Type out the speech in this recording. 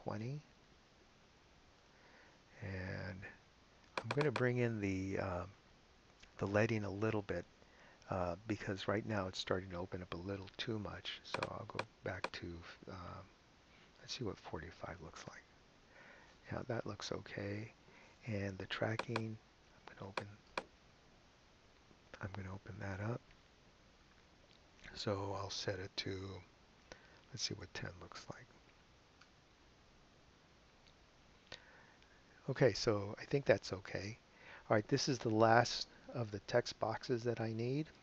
20. And I'm going to bring in the leading a little bit because right now it's starting to open up a little too much. So I'll go back to, let's see what 45 looks like. Yeah, that looks okay. And the tracking, I'm going to open that up. So I'll set it to, let's see what 10 looks like. Okay, so I think that's okay. All right, this is the last of the text boxes that I need.